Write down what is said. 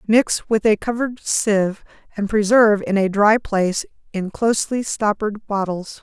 Mix with a covered sieve and preserve in a dry place in closely stoppered bottles.